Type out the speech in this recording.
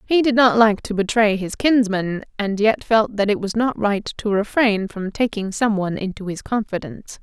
He did not like to betray his kinsman, and yet felt that it was not right to refrain from taking someone into his confidence.